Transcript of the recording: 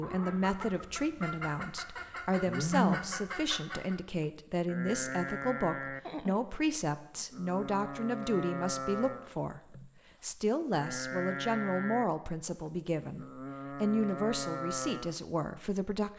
and the method of treatment announced are themselves sufficient to indicate that in this ethical book no precepts, no doctrine of duty must be looked for. Still less will a general moral principle be given, an universal receipt, as it were, for the production